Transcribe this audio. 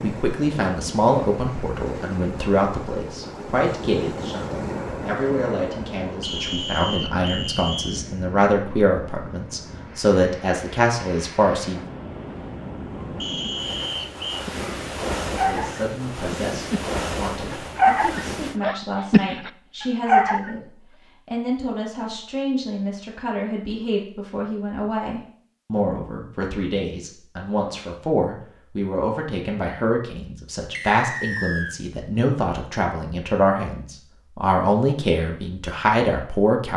We quickly found a small open portal and went throughout the place. Quiet gated the jungle, everywhere lighting candles which we found in iron sconces in the rather queer apartments, so that as the castle is far seen, it is suddenly possessed and haunted. I couldn't sleep much last night. She hesitated, and then told us how strangely Mr. Cutter had behaved before he went away. Moreover, for 3 days, and once for 4, we were overtaken by hurricanes of such vast inclemency that no thought of traveling entered our heads, our only care being to hide our poor